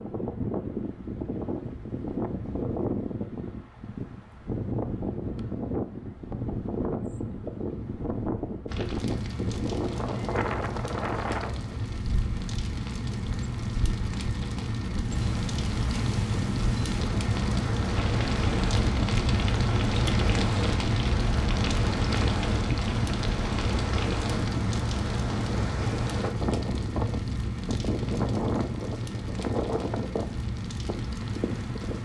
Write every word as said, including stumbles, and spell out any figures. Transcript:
(no speech)